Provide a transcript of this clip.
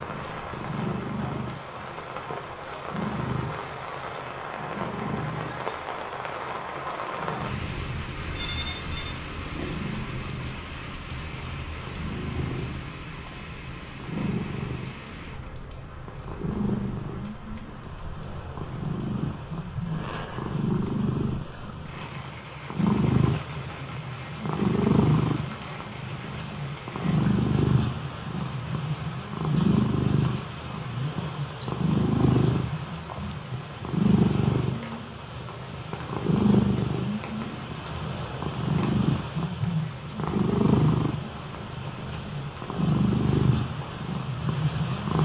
(no speech)